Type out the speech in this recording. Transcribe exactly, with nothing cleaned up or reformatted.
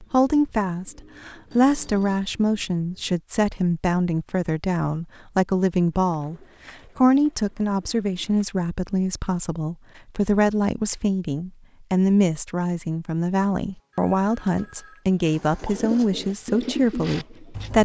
holding fast, lest a rash motion should set him bounding further down, like a living ball. Corney took an observation as rapidly as possible, for the red light was fading and the mist rising from the valley for Wild Hunts, and gave up his own wishes so cheerfully that